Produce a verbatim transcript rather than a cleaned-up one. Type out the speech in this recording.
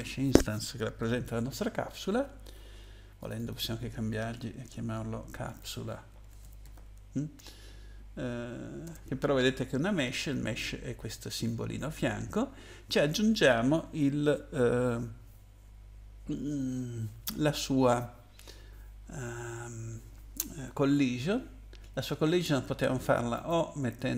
Hash instance che rappresenta la nostra capsula. Volendo possiamo anche cambiargli e chiamarlo capsula. Mm? Uh, che però vedete che è una mesh, il mesh è questo simbolino a fianco. Ci aggiungiamo il, uh, mm, la sua uh, collision. La sua collision possiamo farla o mettendo